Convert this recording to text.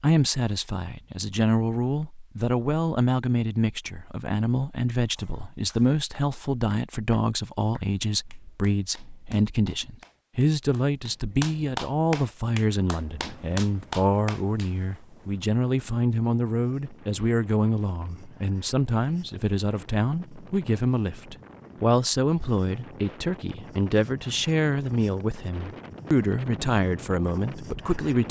I am satisfied, as a general rule, that a well amalgamated mixture of animal and vegetable is the most healthful diet for dogs of all ages, breeds, and conditions. His delight is to be at all the fires in London, and far or near. We generally find him on the road as we are going along, and sometimes, if it is out of town, we give him a lift." While so employed, a turkey endeavoured to share the meal with him. Intruder retired for a moment, but quickly returned.